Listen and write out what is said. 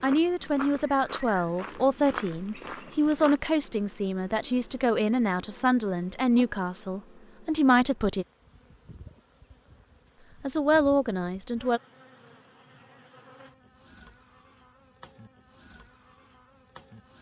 I knew that when he was about 12 or 13, he was on a coasting steamer that used to go in and out of Sunderland and Newcastle, and he might have put it as a well-organised and